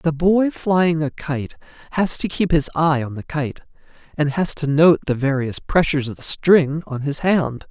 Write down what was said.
The boy flying a kite has to keep his eye on the kite, and has to note the various pressures of the string on his hand.